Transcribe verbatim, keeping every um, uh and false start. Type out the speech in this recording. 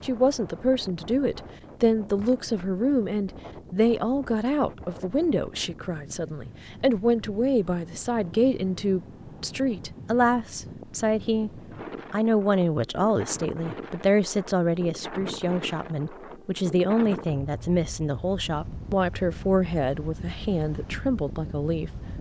she wasn't the person to do it. Then the looks of her room, and they all got out of the window, she cried suddenly, and went away by the side gate into street. Alas, sighed he, I know one in which all is stately, but there sits already a spruce young shopman, which is the only thing that's amiss in the whole shop. Wiped her forehead with a hand that trembled like a leaf.